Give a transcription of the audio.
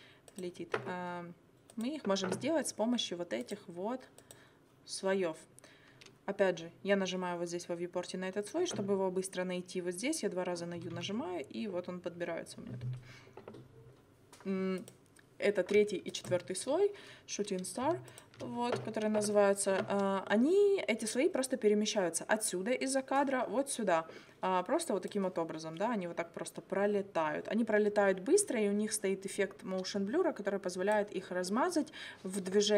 летит. Мы их можем сделать с помощью вот этих вот слоев. Опять же, я нажимаю вот здесь во вьюпорте на этот слой, чтобы его быстро найти. Вот здесь я 2 раза на U нажимаю, и вот он подбирается у меня тут. Это 3-й и 4-й слой, Shooting Star, вот, которые называются. Эти слои просто перемещаются отсюда из-за кадра вот сюда. Просто вот таким вот образом, да, они вот так просто пролетают. Они пролетают быстро, и у них стоит эффект Motion Blur, который позволяет их размазать в движении.